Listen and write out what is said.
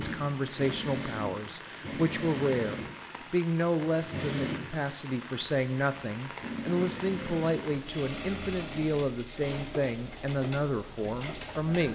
conversational powers, which were rare, being no less than the capacity for saying nothing and listening politely to an infinite deal of the same thing in another form from me.